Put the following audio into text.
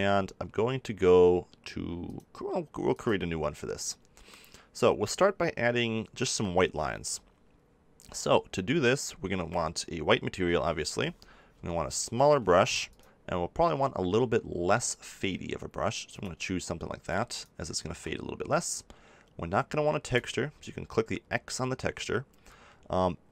And I'm going to go to, we'll create a new one for this. So we'll start by adding just some white lines. So to do this, we're going to want a white material, obviously. We're going to want a smaller brush, and we'll probably want a little bit less fadey of a brush. So I'm going to choose something like that, as it's going to fade a little bit less. We're not going to want a texture, so you can click the X on the texture.